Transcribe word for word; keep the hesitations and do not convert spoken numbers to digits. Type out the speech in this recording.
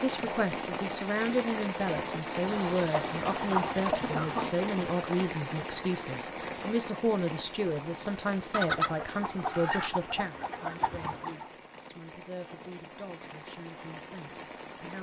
This request would be surrounded and enveloped in so many words and often inserted in with so many odd reasons and excuses, that Mister Horner, the steward, would sometimes say it was like hunting through a bushel of chaff trying to bring it wheat, to preserve the breed of dogs which showed consent.